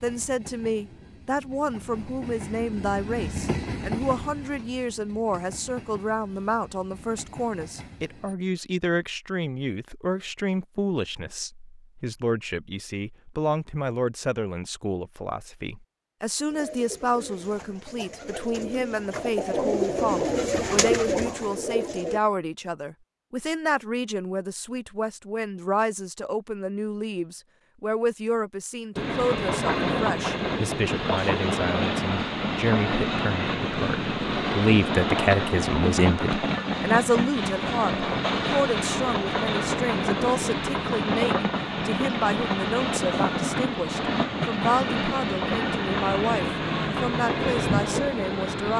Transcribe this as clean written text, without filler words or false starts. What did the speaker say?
then said to me, "That one from whom is named thy race, and who 100 years and more has circled round the mount on the first cornice." It argues either extreme youth or extreme foolishness. His lordship, you see, belonged to my Lord Sutherland's school of philosophy. As soon as the espousals were complete between him and the faith at Holy Font, where they with mutual safety dowered each other, within that region where the sweet west wind rises to open the new leaves, wherewith Europe is seen to clothe herself afresh. Miss Bishop nodded in silence, and Jeremy Pitt turned to depart, believed that the catechism was ended. And as a lute and harp, according strung with many strings, a dulcet tinkling make, to him by whom the notes are not distinguished, from Val di Pardo came to me my wife, and from that place thy surname was derived.